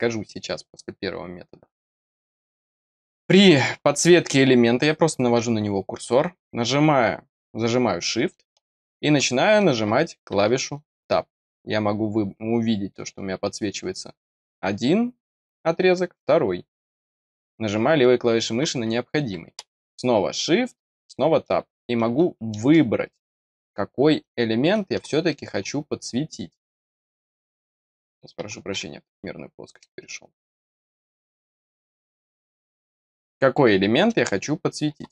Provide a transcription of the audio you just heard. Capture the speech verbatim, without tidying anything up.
покажу сейчас после первого метода. При подсветке элемента я просто навожу на него курсор, нажимаю, зажимаю Shift и начинаю нажимать клавишу Tab. Я могу вы, увидеть то, что у меня подсвечивается один отрезок, второй. Нажимаю левой клавишей мыши на необходимый. Снова Shift, снова Tab. И могу выбрать, какой элемент я все-таки хочу подсветить. Сейчас, прошу прощения, в мирную плоскость перешел. Какой элемент я хочу подсветить?